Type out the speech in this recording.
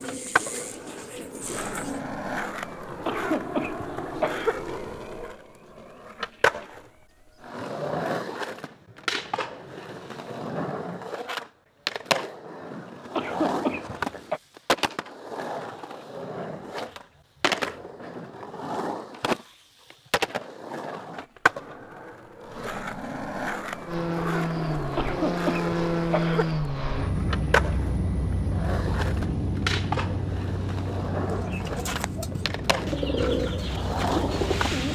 (no speech)